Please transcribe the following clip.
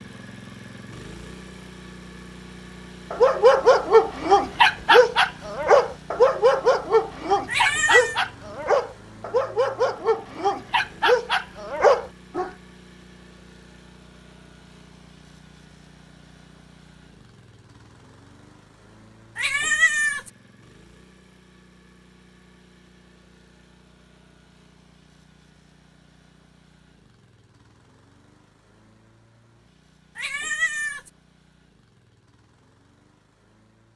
(no speech)